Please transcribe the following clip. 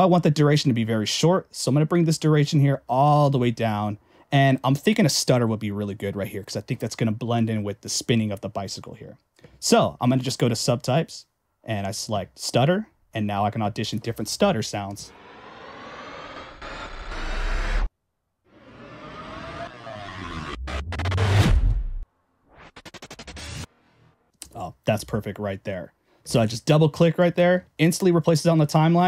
I want the duration to be very short, so I'm going to bring this duration here all the way down. And I'm thinking a stutter would be really good right here because I think that's going to blend in with the spinning of the bicycle here. So I'm going to just go to subtypes and I select stutter, and now I can audition different stutter sounds. Oh, that's perfect right there. So I just double click right there, instantly replaces it on the timeline.